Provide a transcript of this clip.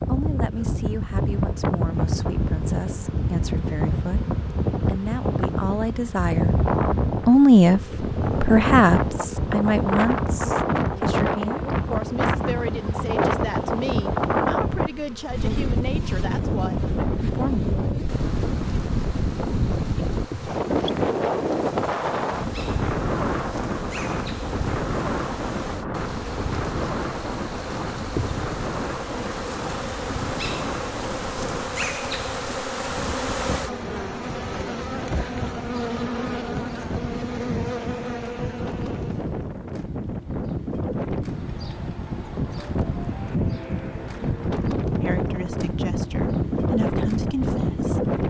"Only let me see you happy once more, most sweet princess," answered Fairyfoot, "and that will be all I desire. Only if, perhaps, I might once kiss your hand." Of course, Mrs. Fairy didn't say just that to me. I'm a pretty good judge of human nature, that's what. Characteristic gesture, and I've come to confess